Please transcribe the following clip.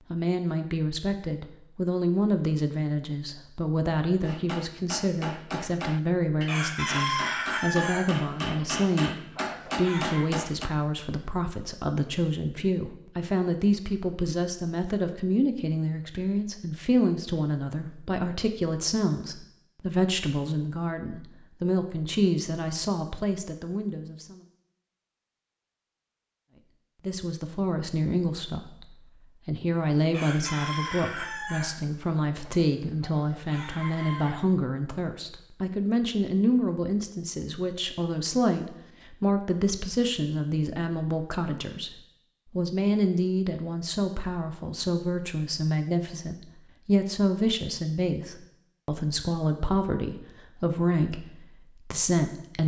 A man might be respected with only one of these advantages, but without either he was considered, except in very rare instances, as a vagabond and a slave, doomed to waste his powers for the profits of the chosen few. I found that these people possessed a method of communicating their experience and feelings to one another by articulate sounds. The vegetables in the garden, the milk and cheese that I saw placed at the windows of some of this was the forest near Ingolstadt, and here I lay by the side of a brook, resting from my fatigue until I felt tormented by hunger and thirst. I could mention innumerable instances which, although slight, marked the dispositions of these amiable cottagers. Was man indeed at once so powerful, so virtuous and magnificent, yet so vicious and base? Wealth and squalid poverty, of rank, descent, and